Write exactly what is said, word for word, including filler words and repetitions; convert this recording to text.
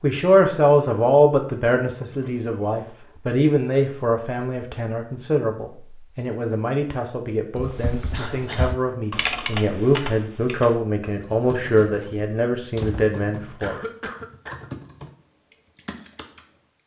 We show ourselves of all but the bare necessities of life, but even they for a family of ten are considerable, and it was a mighty tussle to get both ends within cover of meeting, and yet Rufe had no trouble making it almost sure that he had never seen the dead man before.